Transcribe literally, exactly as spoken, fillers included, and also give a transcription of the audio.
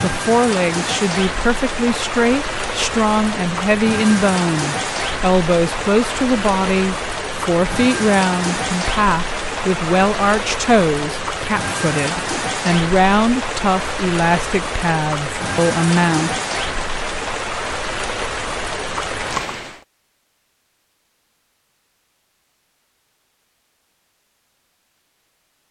The forelegs should be perfectly straight, strong, and heavy in bone. Elbows close to the body, four feet round, compact, with well-arched toes, cat-footed, and round, tough, elastic pads. Full amount.